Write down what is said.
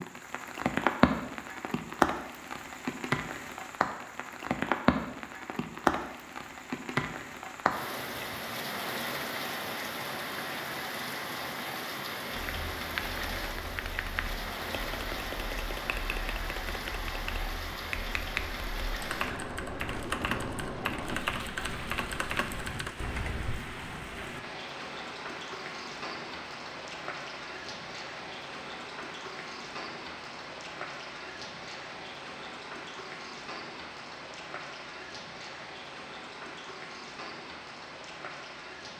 (no speech)